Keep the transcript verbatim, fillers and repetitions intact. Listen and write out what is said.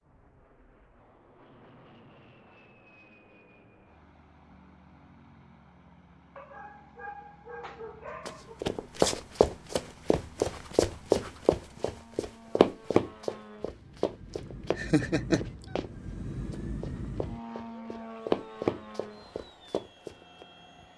(no speech)